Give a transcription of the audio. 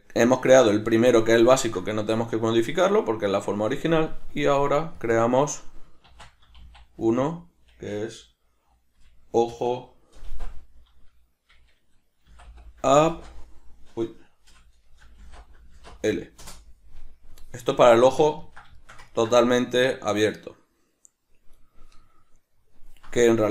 Hemos creado el primero, que es el básico, que no tenemos que modificarlo porque es la forma original, y ahora creamos uno que es ojo app L. Esto para el ojo totalmente abierto, que en realidad